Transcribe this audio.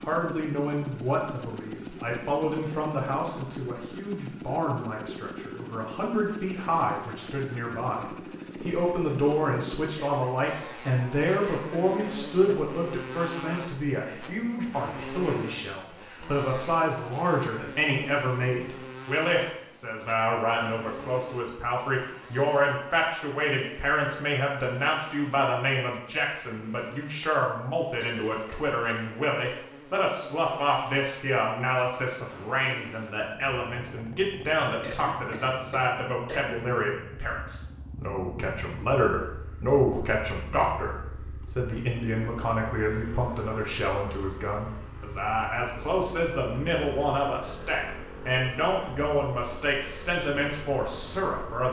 hardly knowing what to believe. I followed him from the house into a huge barn-like structure over 100 feet high which stood nearby. He opened the door and switched on the light, and there before me stood what looked at first glance to be a huge artillery shell, but of a size larger than any ever made. "Willie," says I, riding over close to his palfrey, "your infatuated parents may have denounced you by the name of Jackson, but you've sure molted into a twittering Willie. Let us slough off this here analysis of range and the elements and get down to talk that is outside the vocabulary of parents." "No catchum letter, no catchum doctor," said the Indian laconically as he pumped another shell into his gun. "As close as the middle one of a stack. And don't go and mistake sentiments for syrup, or